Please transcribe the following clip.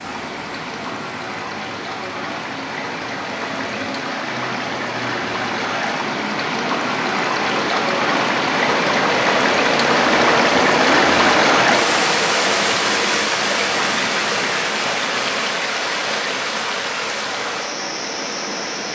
(no speech)